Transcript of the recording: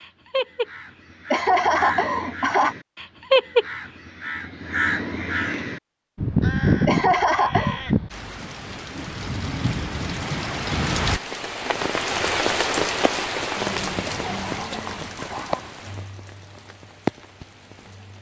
(no speech)